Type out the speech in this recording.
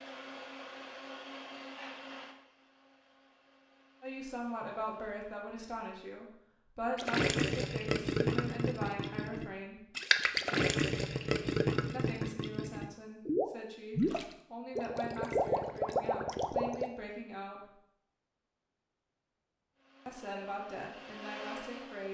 I tell you somewhat about birth that would astonish you, but my dictate is human and divine, I refrain. Nothing, Senora Sanson, said she, only that my master is breaking out, plainly breaking out. I said about death, in thy rustic phrase.